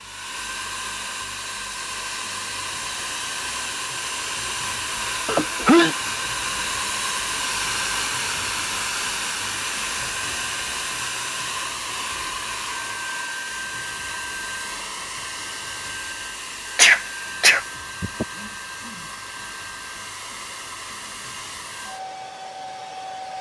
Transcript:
(no speech)